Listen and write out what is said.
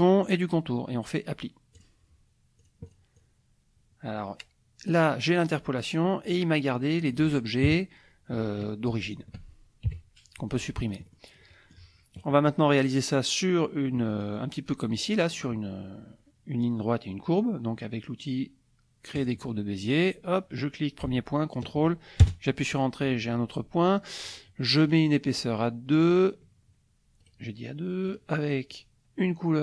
et du contour, et on fait appli. Alors là j'ai l'interpolation et il m'a gardé les deux objets d'origine qu'on peut supprimer. On va maintenant réaliser ça sur un petit peu comme ici, là, sur une ligne droite et une courbe. Donc avec l'outil créer des courbes de Bézier, hop, je clique premier point, contrôle, j'appuie sur entrée, j'ai un autre point, je mets une épaisseur à 2, j'ai dit à 2, avec une couleur